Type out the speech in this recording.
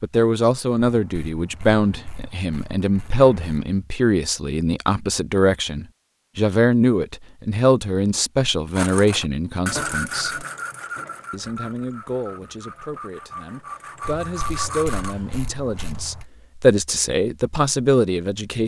But there was also another duty which bound him and impelled him imperiously in the opposite direction. Javert knew it, and held her in special veneration in consequence. And having a goal which is appropriate to them, God has bestowed on them intelligence, that is to say, the possibility of education.